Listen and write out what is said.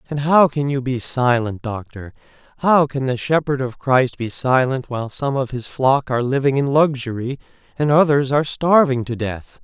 And how can you be silent, Doctor? How can the shepherd of Christ be silent while some of his flock are living in luxury and others are starving to death?